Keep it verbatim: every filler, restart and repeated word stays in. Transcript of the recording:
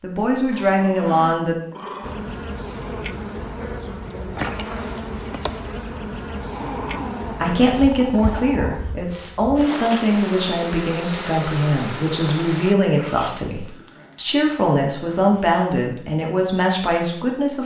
The boys were dragging along the... I can't make it more clear. It's only something which I am beginning to comprehend, which is revealing itself to me. His cheerfulness was unbounded, and it was matched by his goodness of